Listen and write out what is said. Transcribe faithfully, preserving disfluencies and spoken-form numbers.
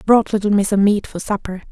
brought little Miss a meat for supper.